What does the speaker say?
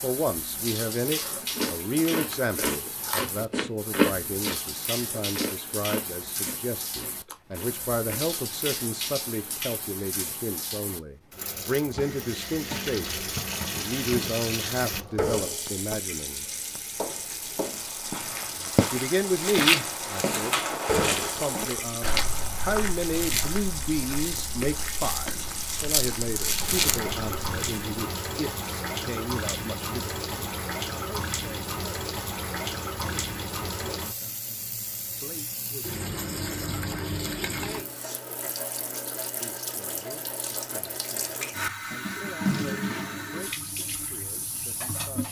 For once, we have in it a real example of that sort of writing which is sometimes described as suggestive, and which, by the help of certain subtly calculated hints only, brings into distinct shape the reader's own half-developed imagining. To begin with me, I said, promptly asked, how many blue beans make 5? Well, I had made a suitable answer into which it came without much difficulty.